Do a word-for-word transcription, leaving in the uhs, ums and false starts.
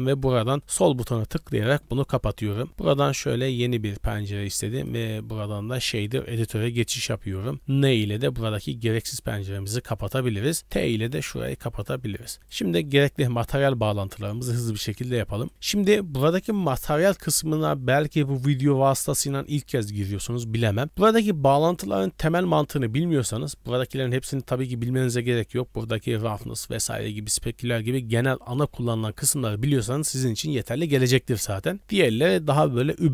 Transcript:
ve buradan sol butona tıklayarak bunu kapatıyorum. Buradan şöyle yeni bir pencere istedim ve buradan da Shader editöre geçiş yapıyorum. N ile de buradaki gereksiz penceremizi kapatabiliriz. T ile de şurayı kapatabiliriz. Şimdi gerekli materyal bağlantılarımızı hızlı bir şekilde yapalım. Şimdi buradaki materyal kısmına belki bu video vasıtasıyla ilk kez giriyorsunuz, bilemem. Buradaki bağlantıların temel mantığını bilmiyorsanız, buradakilerin hepsini tabii ki bilmenize gerek yok. Buradaki roughness vesaire gibi, speküler gibi genel ana kullanılan kısımları biliyorsanız sizin için yeterli gelecektir zaten. Diğerleri daha böyle